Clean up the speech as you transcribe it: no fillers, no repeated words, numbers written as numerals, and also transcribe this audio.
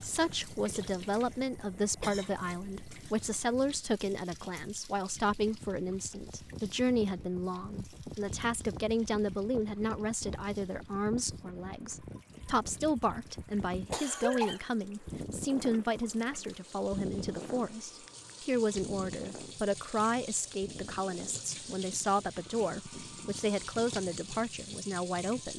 Such was the development of this part of the island, which the settlers took in at a glance while stopping for an instant. The journey had been long, and the task of getting down the balloon had not rested either their arms or legs. Top still barked, and by his going and coming, seemed to invite his master to follow him into the forest. Here was an order, but a cry escaped the colonists when they saw that the door, which they had closed on their departure, was now wide open.